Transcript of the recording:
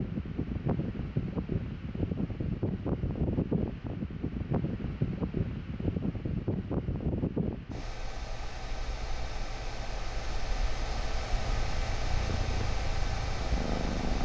(no speech)